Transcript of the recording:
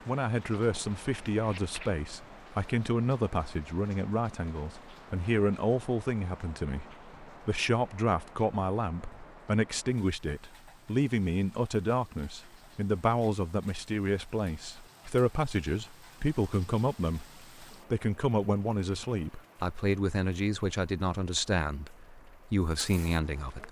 When I had traversed some 50 yards of space, I came to another passage running at right angles, and here an awful thing happened to me. The sharp draft caught my lamp and extinguished it, leaving me in utter darkness, in the bowels of that mysterious place. If there are passages, people can come up them. They can come up when one is asleep. I played with energies which I did not understand. You have seen the ending of it.